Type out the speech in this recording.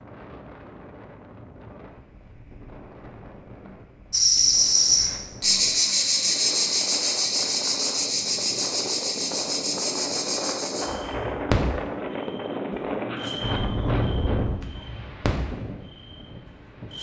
(no speech)